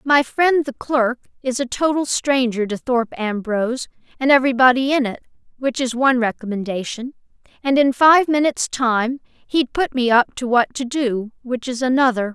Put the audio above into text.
My friend the clerk is a total stranger to Thorpe Ambrose and everybody in it, which is one recommendation, and in 5 minutes' time he'd put me up to what to do, which is another.